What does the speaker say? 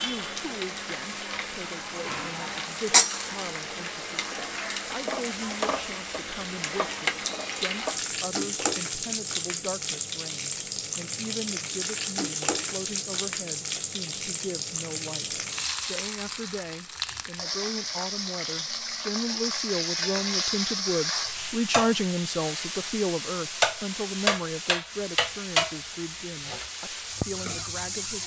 new tools then, so that boy can have this smiling entity set. I gave him your chance to come and with me. Dense, utter, impenetrable darkness reigned, and even the gibbet moon floating overhead seemed to give no light. Day after day, in the brilliant autumn weather, Jim and Lucille would roam the tinted woods, recharging themselves with the feel of earth, until the memory of those dread experiences grew dim. Feeling the drag of his